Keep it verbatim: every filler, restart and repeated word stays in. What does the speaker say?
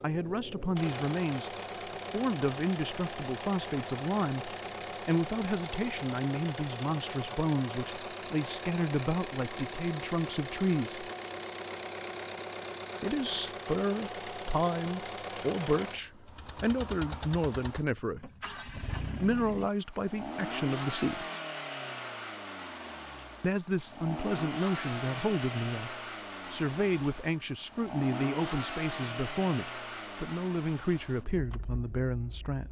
I had rushed upon these remains, formed of indestructible phosphates of lime, and without hesitation I named these monstrous bones which lay scattered about like decayed trunks of trees. It is fir, pine, or birch, and other northern coniferae, mineralized by the action of the sea. As this unpleasant notion got hold of me, I surveyed with anxious scrutiny the open spaces before me, but no living creature appeared upon the barren strand.